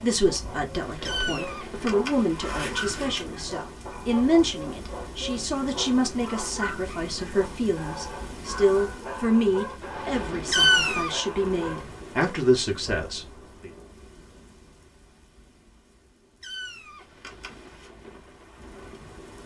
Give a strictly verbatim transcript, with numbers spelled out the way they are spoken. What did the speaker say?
This was a delicate point for a woman to urge, especially so. In mentioning it, she saw that she must make a sacrifice of her feelings. Still, for me, every sacrifice should be made. After this success,